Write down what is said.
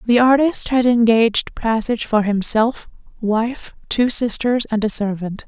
The artist had engaged passage for himself, wife, 2 sisters, and a servant.